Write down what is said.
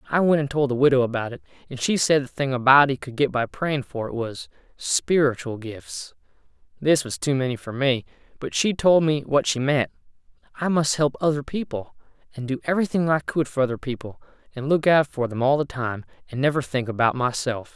I went and told the widow about it, and she said the thing a body could get by praying for it was spiritual gifts. This was too many for me, but she told me what she meant. I must help other people, and do everything I could for other people, and look out for them all the time, and never think about myself.